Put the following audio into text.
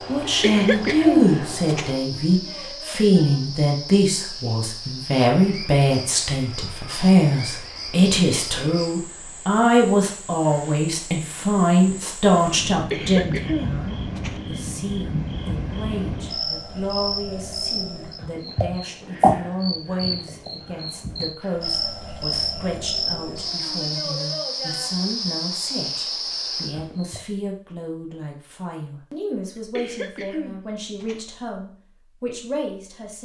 What shall we do? Said Davy, feeling that this was a very bad state of affairs. It is true, I was always a fine starched-up gentleman. The sea, the great, the glorious sea that dashed its long waves against the coast was stretched out before him. The sun now set. The atmosphere glowed like fire. News was waiting for her when she reached home, which raised her